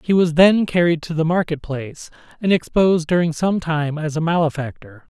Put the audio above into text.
He was then carried to the marketplace and exposed during some time as a malefactor.